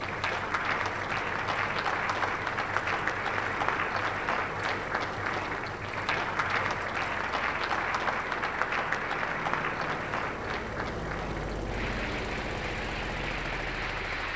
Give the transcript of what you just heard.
(no speech)